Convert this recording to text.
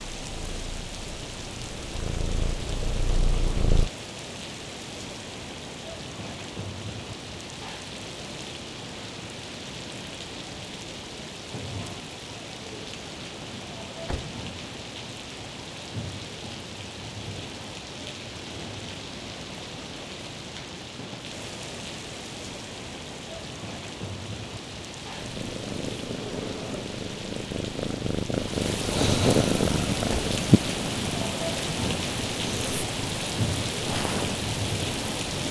(no speech)